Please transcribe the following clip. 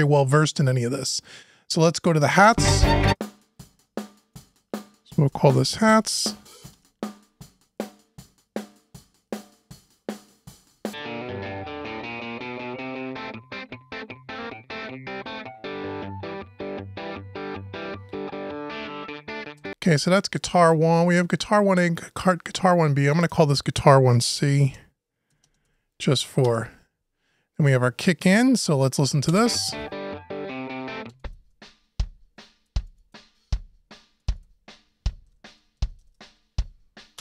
well versed in any of this. So let's go to the hats. So we'll call this hats. Okay, so that's guitar 1. We have guitar 1A, guitar 1B. I'm going to call this guitar 1C just for. And we have our kick in, so let's listen to this.